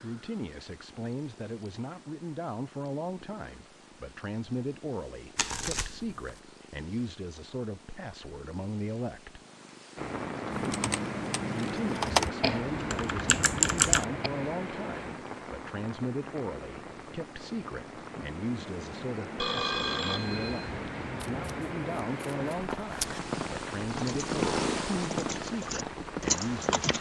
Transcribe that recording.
Rutenius explains that it was not written down for a long time, but transmitted orally, kept secret, and used as a sort of password among the elect. Rutenius explains that it was not written down for a long time, but transmitted orally, kept secret, and used as a sort of password among the elect. Not written down for a long time, but transmitted orally, kept secret, and used as a